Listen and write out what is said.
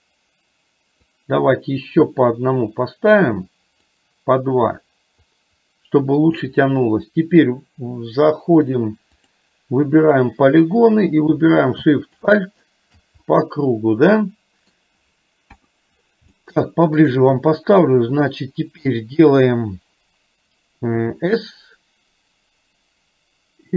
Давайте еще по одному поставим. По 2. Чтобы лучше тянулось. Теперь заходим, выбираем полигоны и выбираем Shift-Alt по кругу, да? Так, поближе вам поставлю. Значит, теперь делаем S.